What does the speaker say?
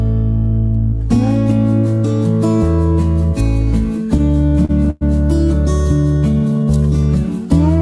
(no speech)